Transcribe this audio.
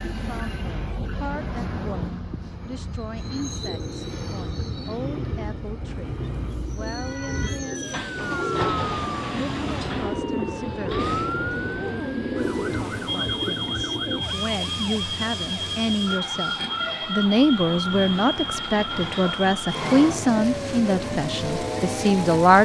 Hard at work, destroy insects on old apple tree. Valiant cluster severity. Talk about things when you haven't any yourself. The neighbors were not expected to address a queen's son in that fashion. Received a large